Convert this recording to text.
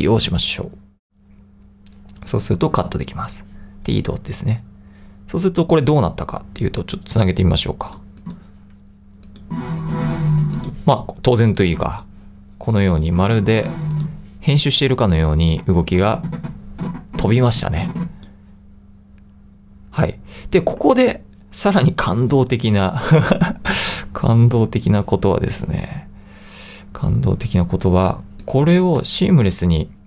をしましょう。そうするとカットできます。で、移動ですね。そうするとこれどうなったかっていうと、ちょっとつなげてみましょうか。まあ、当然というか、このようにまるで編集しているかのように動きが飛びましたね。はい。で、ここでさらに感動的なことはですね、これをシームレスに